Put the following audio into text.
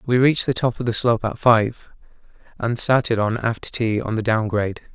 We reached the top of the slope at 5 and started on after tea on the downgrade.